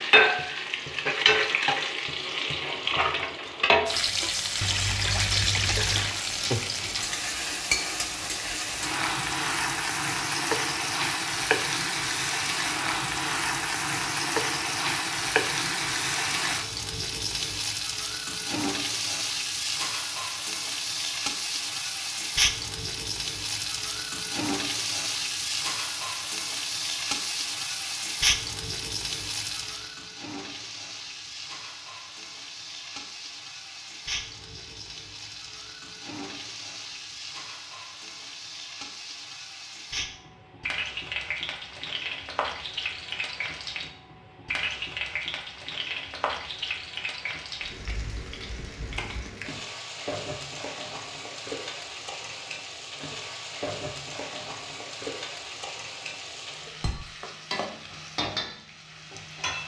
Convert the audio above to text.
(no speech)